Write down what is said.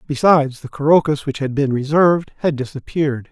Besides, the Caroccus which had been reserved had disappeared.